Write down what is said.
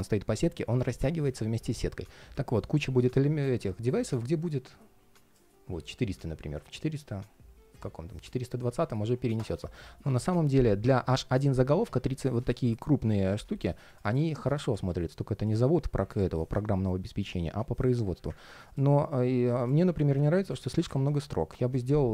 стоит по сетке, он растягивается вместе с сеткой. Так вот, куча будет этих девайсов, где будет вот 400, например, в 400, в каком там 420 уже перенесется. Но на самом деле для H1 заголовка 30, вот такие крупные штуки, они хорошо смотрятся, только это не завод этого программного обеспечения, а по производству. Но мне, например, не нравится, что слишком много строк. Я бы сделал